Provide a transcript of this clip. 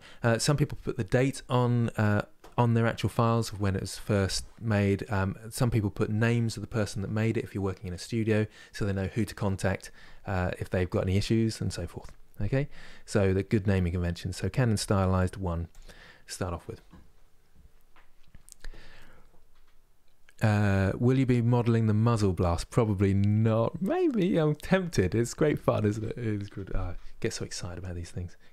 Some people put the date on their actual files of when it was first made. Some people put names of the person that made it if you're working in a studio, so they know who to contact if they've got any issues and so forth. Okay, so the good naming conventions. So Canon Stylized 1 to start off with. Will you be modelling the muzzle blast? Probably not. Maybe. I'm tempted. It's great fun, isn't it? It's good. I get so excited about these things.